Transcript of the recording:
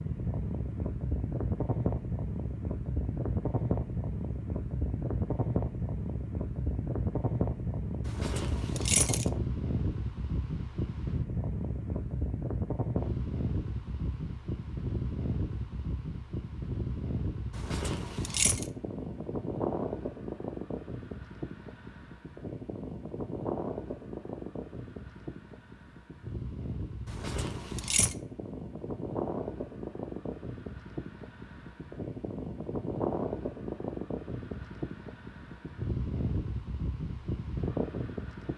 (no speech)